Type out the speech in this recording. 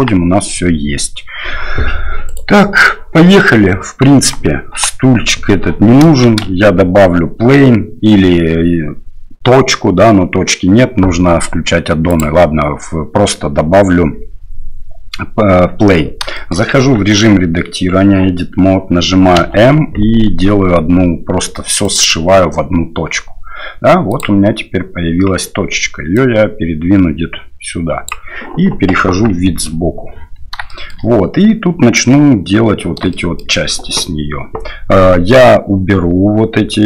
у нас все есть. Так, поехали. В принципе, стульчик этот не нужен. Я добавлю plane или точку, да, но точки нет. Нужно включать аддоны. Ладно, просто добавлю plane. Захожу в режим редактирования, Edit Mode, нажимаю M и делаю одну, просто все сшиваю в одну точку. Да, вот у меня теперь появилась точечка. Ее я передвину где-то сюда. И перехожу в вид сбоку. Вот, и тут начну делать вот эти вот части с нее. Я уберу вот эти